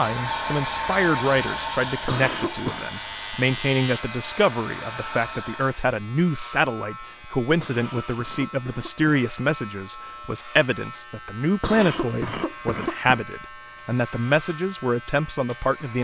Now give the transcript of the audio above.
time, some inspired writers tried to connect the two events, maintaining that the discovery of the fact that the Earth had a new satellite coincident with the receipt of the mysterious messages was evidence that the new planetoid was inhabited, and that the messages were attempts on the part of the